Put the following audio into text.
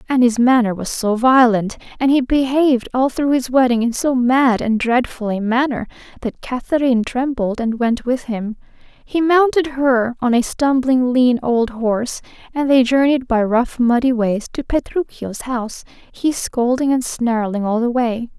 And his manner was so violent, and he behaved all through his wedding in so mad and dreadful a manner, that Catherine trembled and went with him. He mounted her on a stumbling lean old horse, and they journeyed by rough muddy ways to Petruchio's house, he scolding and snarling all the way.